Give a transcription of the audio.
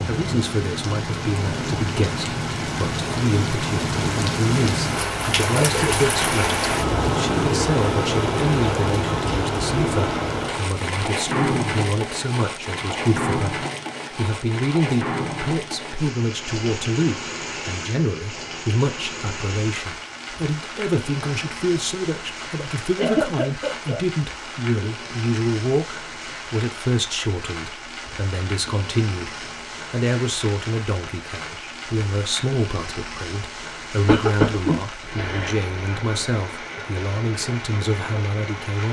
The reasons for this might have been to be guessed, but fully implicated in Nice, which allows her to explain that she herself had shown any inclination to use the cipher, her mother might have strongly drawn on it so much as was good for her. We have been reading the Poet's Pilgrimage to Waterloo, and generally with much approbation. I didn't ever think I should feel so much about a thing of the kind. I didn't really. The usual walk was at first shortened, and then discontinued, and air was sought in a donkey carriage. We were a small party at present, only Grandmamma, Mary Jane, and myself. The alarming symptoms of her malady came